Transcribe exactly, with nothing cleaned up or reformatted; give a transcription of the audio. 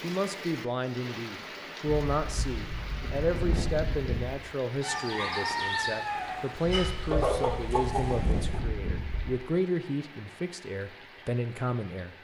He must be blind indeed, who will not see, at every step in the natural history of this insect, the plainest proofs of the wisdom of its creator, with greater heat in fixed air than in common air.